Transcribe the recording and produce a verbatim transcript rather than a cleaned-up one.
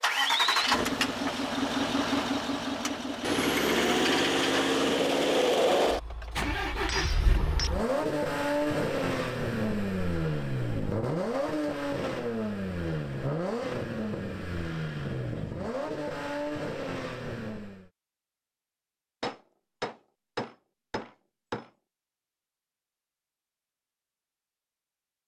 (no speech)